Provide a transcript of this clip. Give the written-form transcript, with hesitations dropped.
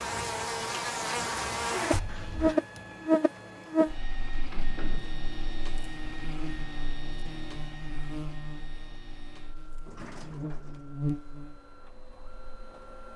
(no speech)